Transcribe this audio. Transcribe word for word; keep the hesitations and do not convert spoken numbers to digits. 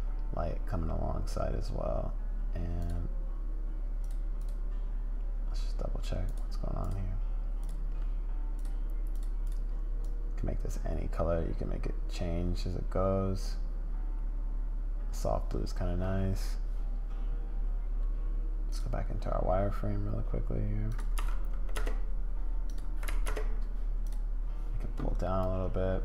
light coming alongside as well. And let's just double check what's going on here. You can make this any color. You can make it change as it goes. Soft blue is kind of nice. Let's go back into our wireframe really quickly here. You can pull it down a little bit.